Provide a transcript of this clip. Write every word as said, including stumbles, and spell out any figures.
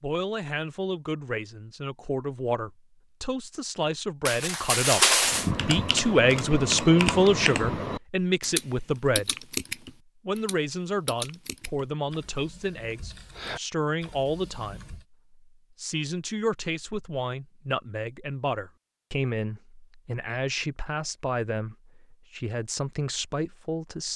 Boil a handful of good raisins in a quart of water. Toast a slice of bread and cut it up. Beat two eggs with a spoonful of sugar and mix it with the bread. When the raisins are done, pour them on the toast and eggs, stirring all the time. Season to your taste with wine, nutmeg, and butter. Came in, and as she passed by them, she had something spiteful to say.